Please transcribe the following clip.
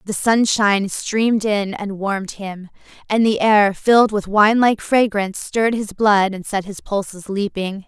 The sunshine streamed in and warmed him, and the air, filled with wine-like fragrance, stirred his blood and set his pulses leaping.